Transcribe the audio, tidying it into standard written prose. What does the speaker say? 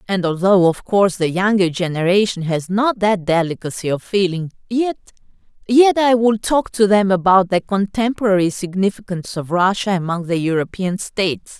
And although, of course, the younger generation has not that delicacy of feeling, yet I will talk to them about the contemporary significance of Russia among the European states.